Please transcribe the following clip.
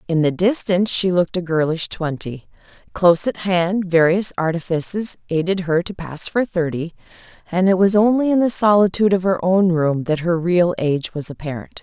In the distance she looked a girlish 20. Close at hand, various artifices aided her to pass for 30, and it was only in the solitude of her own room that her real age was apparent.